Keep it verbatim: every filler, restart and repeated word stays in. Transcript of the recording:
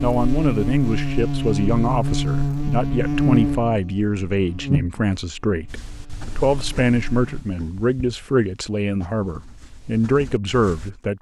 Now, on one of the English ships was a young officer, not yet twenty-five years of age, named Francis Drake. Twelve Spanish merchantmen rigged as frigates lay in the harbor, and Drake observed that